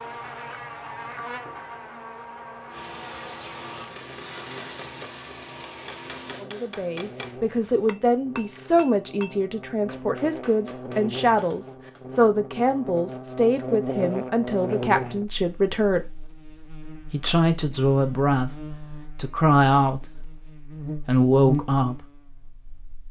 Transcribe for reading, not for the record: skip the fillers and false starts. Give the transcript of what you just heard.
The bay, because it would then be so much easier to transport his goods and chattels, so the Campbells stayed with him until the captain should return. He tried to draw a breath, to cry out, and woke up.